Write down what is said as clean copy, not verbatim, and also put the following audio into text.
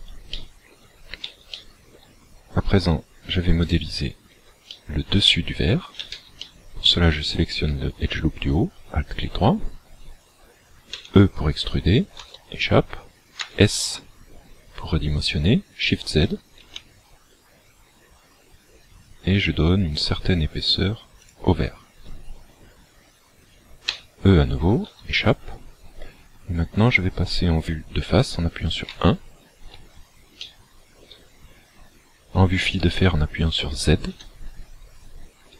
À présent, je vais modéliser le dessus du verre. Pour cela, je sélectionne le Edge Loop du haut, Alt-clic droit, E pour extruder, échappe, S pour redimensionner, Shift Z, et je donne une certaine épaisseur au verre. E à nouveau, échappe, et maintenant je vais passer en vue de face en appuyant sur 1, en vue fil de fer en appuyant sur Z,